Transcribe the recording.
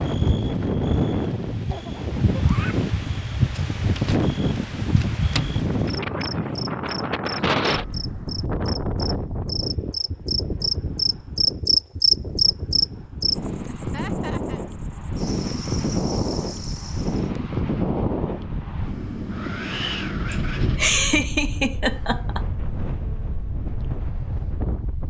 (no speech)